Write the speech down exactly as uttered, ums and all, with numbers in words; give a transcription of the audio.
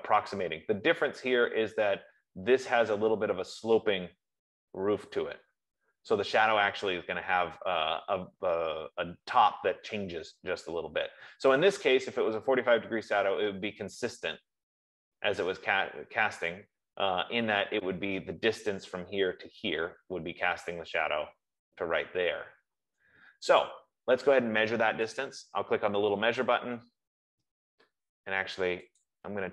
approximating. The difference here is that this has a little bit of a sloping roof to it. So the shadow actually is going to have uh, a, a, a top that changes just a little bit. So in this case, if it was a forty-five degree shadow, it would be consistent as it was ca casting uh, in that it would be the distance from here to here would be casting the shadow to right there. So let's go ahead and measure that distance. I'll click on the little measure button. And actually, I'm going to